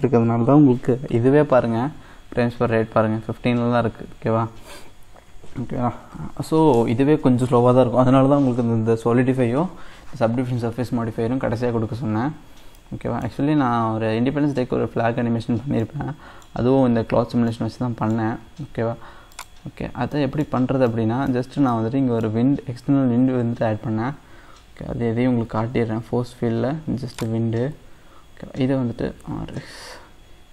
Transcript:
இருக்கிறதுனால தான் உங்களுக்கு இதுவே பாருங்கள் ட்ரான்ஸ்ஃபர் ரேட் பாருங்கள் 15 தான் இருக்குது. ஓகேவா. ஸோ இதுவே கொஞ்சம் ஸ்லோவாக தான் இருக்கும். அதனால தான் உங்களுக்கு இந்த சாலிடிஃபையோ சப்டிவிஷன் சர்ஃபேஸ் மாடிஃபையரும் கடைசியாக கொடுக்க சொன்னேன். ஓகேவா. ஆக்சுவலி நான் ஒரு இண்டிபெண்டன்ஸ் டேக்கு ஒரு ஃப்ளாக் அனிமேஷன் பண்ணியிருப்பேன். அதுவும் இந்த கிளாத் சிமுலேஷன் வச்சு தான் பண்ணேன். ஓகேவா. ஓகே, அதை எப்படி பண்ணுறது அப்படின்னா ஜஸ்ட்டு நான் வந்துட்டு இங்கே ஒரு எக்ஸ்டர்னல் விண்டு வந்துட்டு ஆட் பண்ணேன். ஓகே, அது எதையும் உங்களுக்கு காட்டிடுறேன். ஃபோர்ஸ் ஃபீல்டில் ஜஸ்ட்டு விண்டு. ஓகே, இதை வந்துட்டு